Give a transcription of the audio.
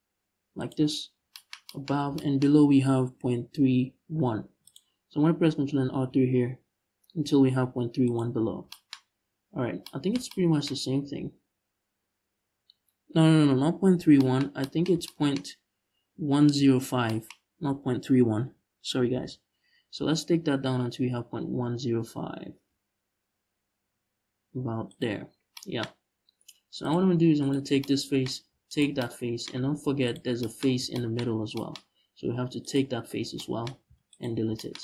like this. Above and below we have 0.31. So I'm going to press Ctrl and R3 here until we have 0.31 below. Alright, I think it's pretty much the same thing. No, not 0.31. I think it's 0.105, not 0.31. Sorry guys. So let's take that down until we have 0.105. About there. Yeah. So now what I'm going to do is I'm going to take this face, take that face, and don't forget there's a face in the middle as well. So we have to take that face as well and delete it.